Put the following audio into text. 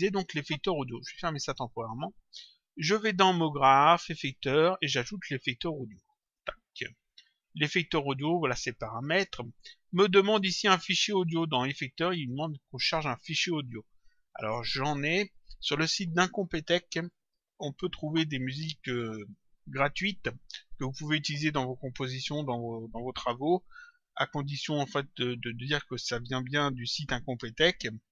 donc l'effecteur audio. Je vais fermer ça temporairement. Je vais dans Homographe, effecteur, et j'ajoute l'effecteur audio. L'effecteur audio, voilà ses paramètres. Me demande ici un fichier audio. Dans effecteur, il demande qu'on charge un fichier audio. Alors j'en ai. Sur le site d'Incompetech, on peut trouver des musiques gratuites que vous pouvez utiliser dans vos compositions, dans vos travaux, à condition en fait de dire que ça vient bien du site Incompetech.